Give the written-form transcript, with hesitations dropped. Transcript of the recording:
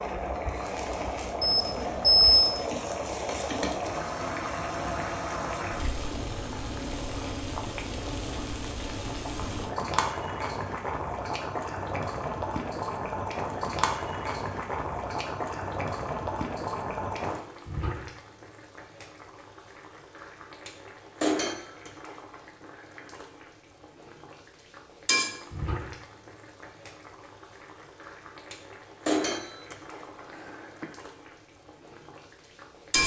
(no speech)